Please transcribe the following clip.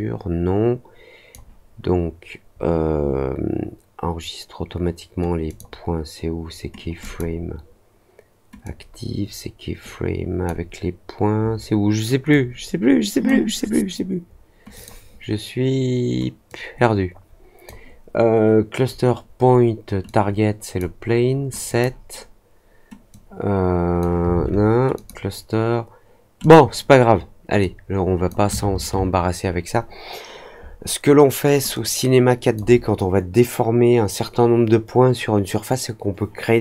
Non. Donc enregistre automatiquement les points. C'est où? C'est keyframe active, c'est keyframe avec les points. C'est où? Je sais plus. Je suis perdu. Cluster point target, c'est le plane. Set. Non, cluster. Bon, c'est pas grave. Allez, alors on va pas s'embarrasser avec ça. Ce que l'on fait sous Cinema 4D quand on va déformer un certain nombre de points sur une surface, c'est qu'on peut créer